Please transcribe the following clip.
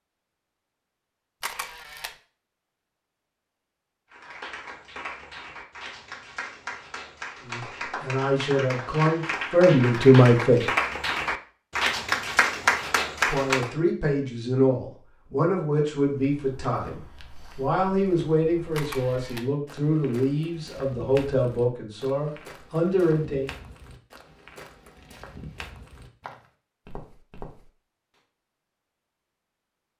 And I should have clung firmly to my faith. Well, there were 3 pages in all, one of which would be for time. While he was waiting for his horse, he looked through the leaves of the hotel book and saw under a date.